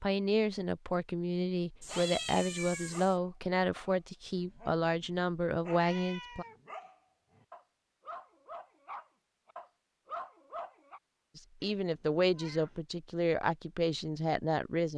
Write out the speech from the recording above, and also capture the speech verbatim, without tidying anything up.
Pioneers in a poor community where the average wealth is low cannot afford to keep a large number of wagons. Even if the wages of particular occupations had not risen.